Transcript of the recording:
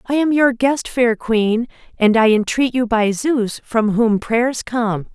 I am your guest, fair queen, and I entreat you by Zeus, from whom prayers come,